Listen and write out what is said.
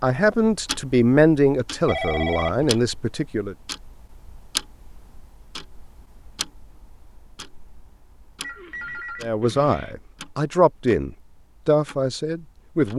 I happened to be mending a telephone line in this particular... There was I. I dropped in. "Duff," I said, "with